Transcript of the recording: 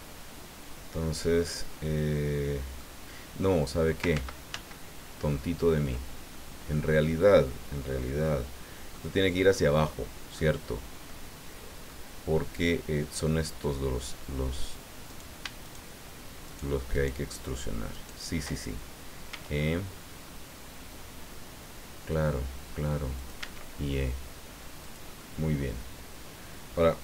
Entonces, no, ¿sabe qué? Tontito de mí. En realidad, usted tiene que ir hacia abajo, ¿cierto? Porque son estos los que hay que extrusionar. Sí. Claro. Y muy bien. Ahora,